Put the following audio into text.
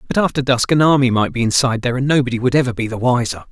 but after dusk an army might be inside there and nobody would ever be the wiser.